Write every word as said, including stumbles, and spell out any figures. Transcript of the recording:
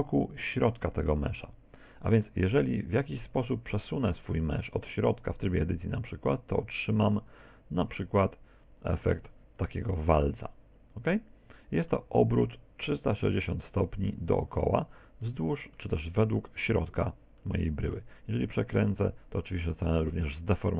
wokół środka tego mesza. A więc jeżeli w jakiś sposób przesunę swój mesh od środka w trybie edycji na przykład, to otrzymam na przykład efekt takiego walca. Ok? Jest to obrót trzysta sześćdziesiąt stopni dookoła, wzdłuż czy też według środka mojej bryły. Jeżeli przekręcę, to oczywiście zostanę również zdeformowany.